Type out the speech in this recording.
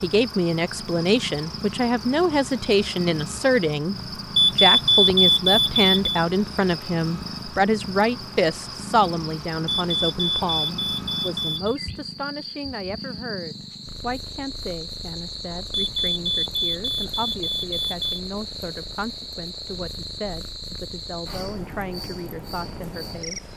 He gave me an explanation, which I have no hesitation in asserting. Jack, holding his left hand out in front of him, brought his right fist solemnly down upon his open palm. It was the most astonishing I ever heard. "Why can't they?" Anna said, restraining her tears and obviously attaching no sort of consequence to what he said, with his elbow and trying to read her thoughts in her face.